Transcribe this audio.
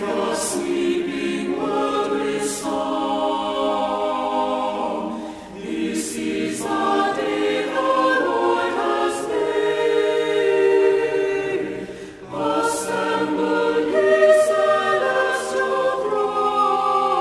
(no speech)